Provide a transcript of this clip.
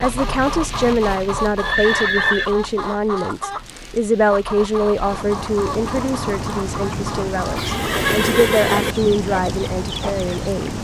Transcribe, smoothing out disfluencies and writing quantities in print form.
As the Countess Gemini was not acquainted with the ancient monuments, Isabel occasionally offered to introduce her to these interesting relics and to give their afternoon drive an antiquarian aid.